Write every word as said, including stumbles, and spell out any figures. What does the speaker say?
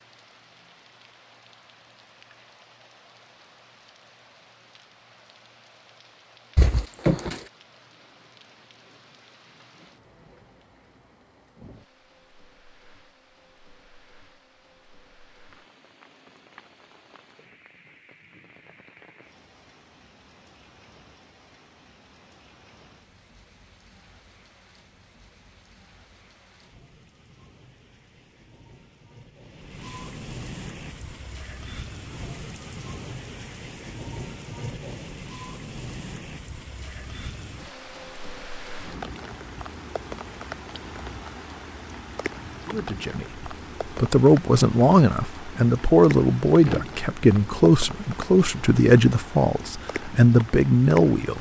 To Jimmy, but the rope wasn't long enough, and the poor little boy duck kept getting closer and closer to the edge of the falls and the big mill wheel.